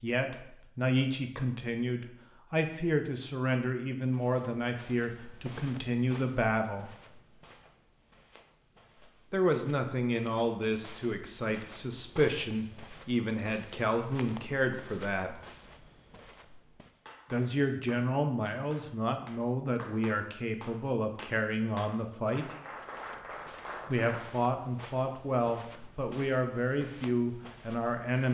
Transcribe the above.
Yet, Naichi continued, I fear to surrender even more than I fear to continue the battle. There was nothing in all this to excite suspicion, even had Calhoun cared for that. Does your General Miles not know that we are capable of carrying on the fight? We have fought and fought well, but we are very few, and our enemies